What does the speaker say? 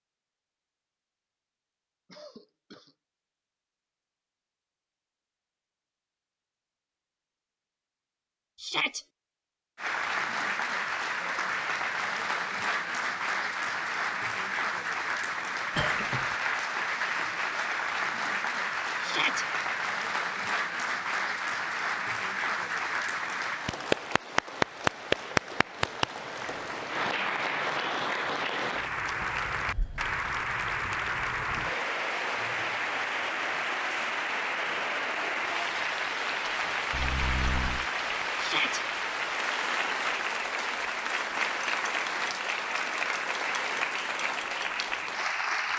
Shit!